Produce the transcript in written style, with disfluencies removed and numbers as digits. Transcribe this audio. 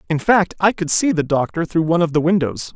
In fact, I could see the doctor through one of the windows.